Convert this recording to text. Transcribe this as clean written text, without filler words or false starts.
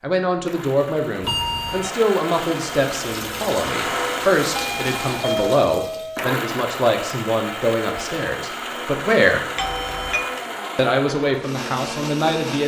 I went on to the door of my room, and still a muffled step seemed to follow me. First, it had come from below, then it was much like someone going upstairs. But where? That I was away from the house on the night of the